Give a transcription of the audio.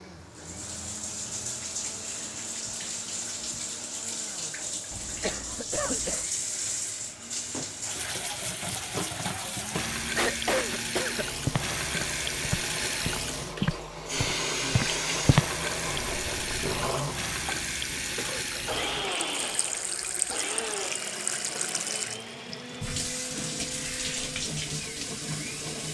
(no speech)